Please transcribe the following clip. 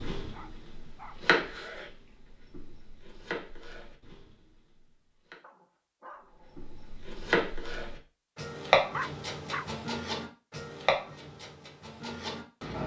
(no speech)